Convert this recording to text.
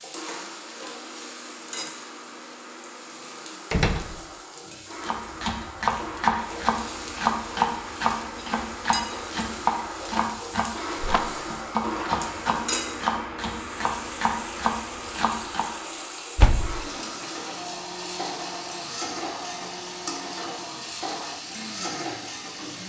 (no speech)